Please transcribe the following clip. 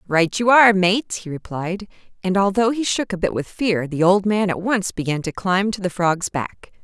"Right you are, mate," he replied, and although he shook a bit with fear, the old man at once began to climb to the frog's back.